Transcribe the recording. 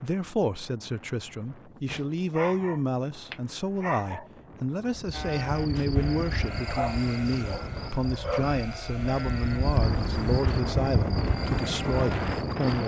Therefore, said Sir Tristram, ye shall leave all your malice, and so will I, and let us assay how we may win worship between you and me upon this giant Sir Nabon le Noire that is lord of this island, to destroy him with Cornwall.